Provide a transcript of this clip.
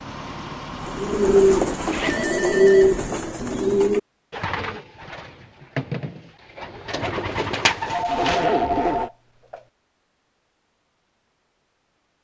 (no speech)